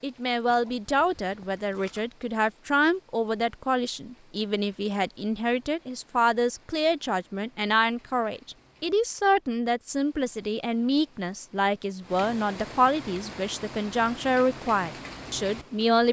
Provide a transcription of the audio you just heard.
It may well be doubted whether Richard could have triumphed over that coalition, even if he had inherited his father's clear judgment and iron courage. It is certain that simplicity and meekness, like his, were not the qualities which the conjuncture required. Should merely